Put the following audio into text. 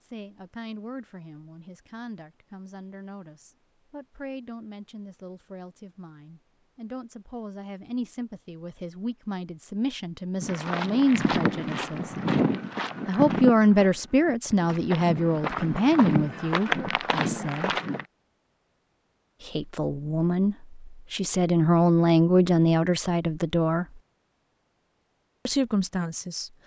Say a kind word for him when his conduct comes under notice. But pray don't mention this little frailty of mine, and don't suppose I have any sympathy with his weak-minded submission to Mrs. Romayne's prejudices. I hope you are in better spirits now that you have your old companion with you," I said. "Hateful woman," she said in her own language on the outer side of the door. Circumstances